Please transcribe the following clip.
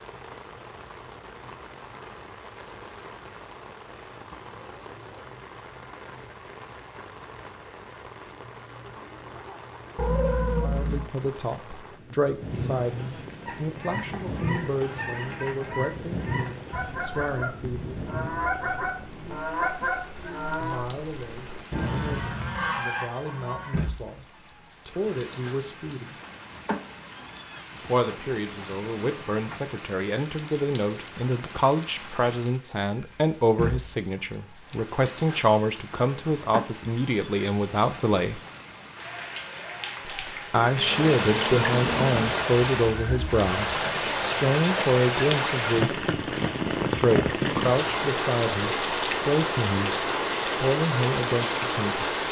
To the top. Drake sighed. In the flash of opening bird's wing, they were correcting me, swearing feebly. A mile away, the valley mountain swell. Toward it we were speeding. Before the period was over, Whitburn's secretary entered with a note into the college president's hand and over his signature, requesting Chalmers to come to his office immediately and without delay. Eyes shielded behind arms folded over his brows, straining for a glimpse of Ruth. Drake crouched beside him, bracing him, holding him against the tempest.